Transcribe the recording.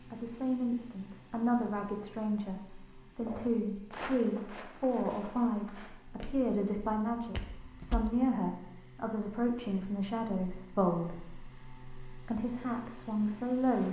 At the same instant another ragged stranger, then 2, 3, 4, or 5 appeared as if by magic, some near her, others approaching from the shadows, bold. And his hat swung so low